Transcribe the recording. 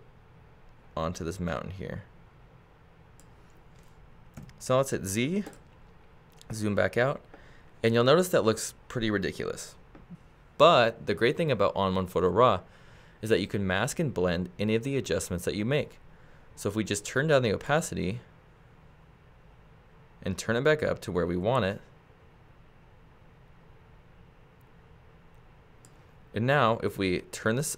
onto this mountain here. So let's hit Z, zoom back out, and you'll notice that looks pretty ridiculous. But the great thing about On1 Photo Raw is that you can mask and blend any of the adjustments that you make. So if we just turn down the opacity and turn it back up to where we want it, and now if we turn this